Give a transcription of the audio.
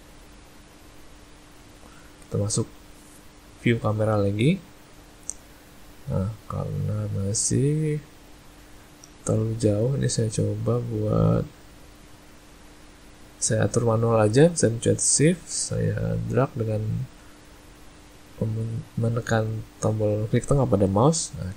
Kita masuk view kamera lagi. Nah, karena masih terlalu jauh, ini saya coba buat, saya atur manual aja. Saya pencet shift, saya drag dengan menekan tombol klik tengah pada mouse. Nah,